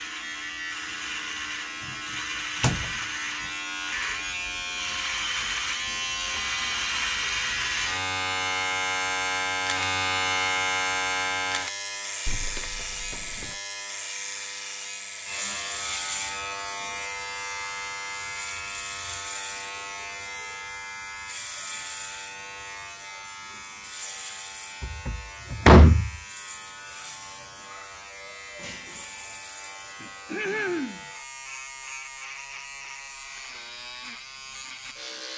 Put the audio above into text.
(no speech)